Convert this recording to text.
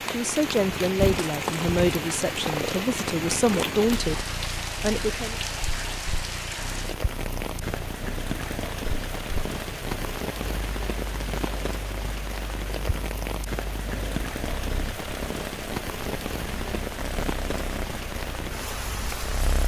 She was so gentle and ladylike in her mode of reception that her visitor was somewhat daunted, and it became...